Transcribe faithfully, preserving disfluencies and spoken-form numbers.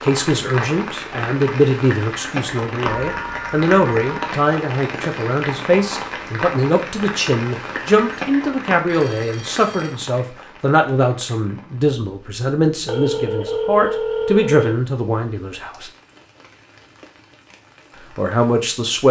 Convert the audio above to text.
The case was urgent, and admitted neither excuse nor delay, and the notary, tying a handkerchief around his face and buttoning up to the chin, jumped into the cabriolet and suffered himself, though not without some dismal presentiments and misgivings of heart, to be driven to the wine dealer's house. Or how much the sweat